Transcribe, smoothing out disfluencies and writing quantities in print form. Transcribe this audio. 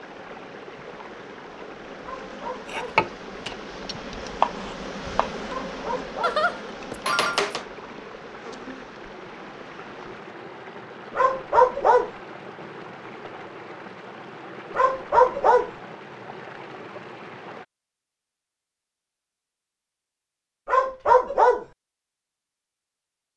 (no speech)